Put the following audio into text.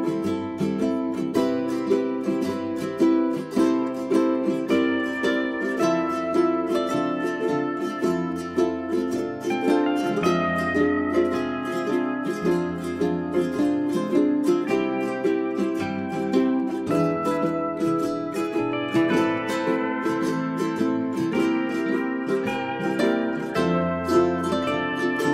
(no speech)